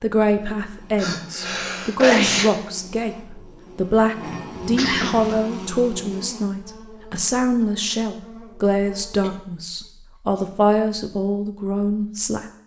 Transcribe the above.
The grey path ends, the gaunt rocks gape, the black, deep hollow, tortuous night, a soundless shell, glares darkness, while the fires of all the grown slack.